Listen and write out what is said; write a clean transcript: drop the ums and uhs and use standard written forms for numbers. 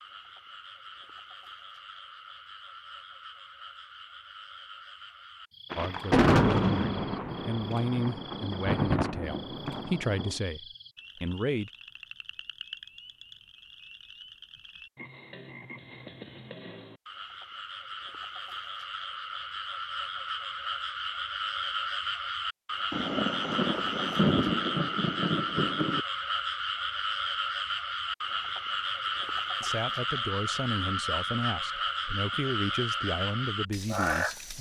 Dog was and whining and wagging its tail. He tried to say, enraged, sat at the door sunning himself and asked. Pinocchio reaches the island of the busy bees